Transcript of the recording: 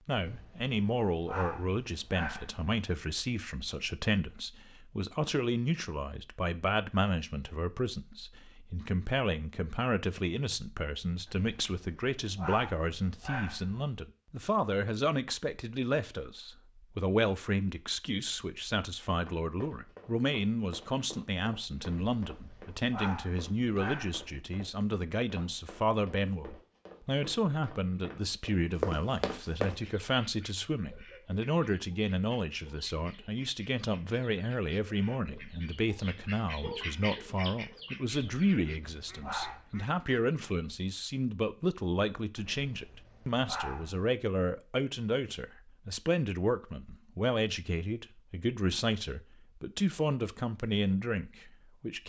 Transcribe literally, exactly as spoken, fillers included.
Now, any moral or religious benefit I might have received from such attendance was utterly neutralized by bad management of our prisons, in compelling comparatively innocent persons to mix with the greatest blackguards and thieves in London. The father has unexpectedly left us, with a well-framed excuse which satisfied Lord Loring. Romayne was constantly absent in London, attending to his new religious duties under the guidance of Father Benwell. Now it so happened at this period of my life that I took a fancy to swimming, and in order to gain a knowledge of this art I used to get up very early every morning and bathe in a canal which was not far off. It was a dreary existence, and happier influences seemed but little likely to change it. The master was a regular out-and-outer, a splendid workman, well educated, a good reciter, but too fond of company and drink, which